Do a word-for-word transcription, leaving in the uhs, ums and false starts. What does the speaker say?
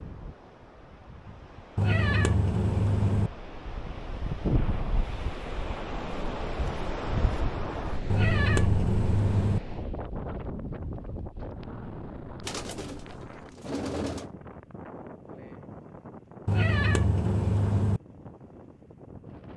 (no speech)